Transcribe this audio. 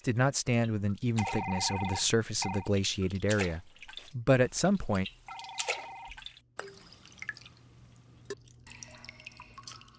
did not stand with an even thickness over the surface of the glaciated area, but at some point,